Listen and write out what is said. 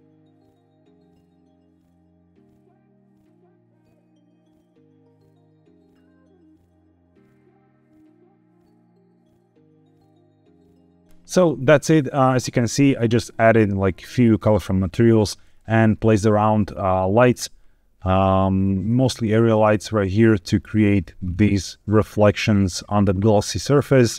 So that's it. As you can see, I just added like a few colorful materials and placed around lights, mostly area lights right here to create these reflections on the glossy surface.